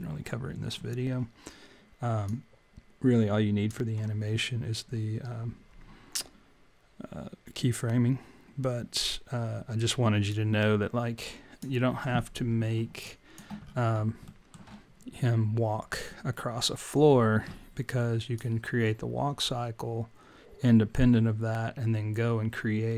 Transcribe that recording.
really cover it in this video. Really all you need for the animation is the keyframing, but I just wanted you to know that, like, you don't have to make him walk across a floor, because you can create the walk cycle independent of that and then go and create